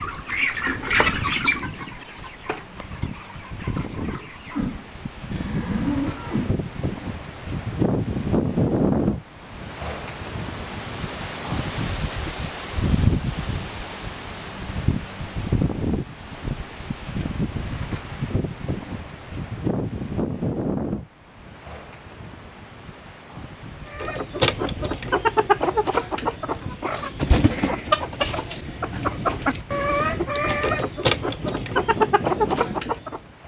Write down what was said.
(no speech)